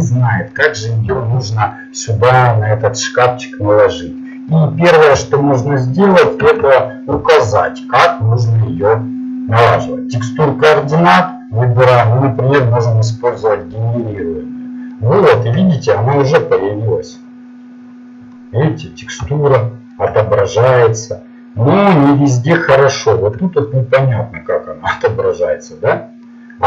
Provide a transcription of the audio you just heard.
знает, как же ее нужно сюда, на этот шкафчик наложить. И первое, что нужно сделать, это указать, как нужно ее налаживать. Текстур координат выбираем, мы, например, можем использовать генерирование. Вот, и видите, она уже появилась. Видите, текстура отображается. Но не везде хорошо. Вот тут вот непонятно, как она отображается, да?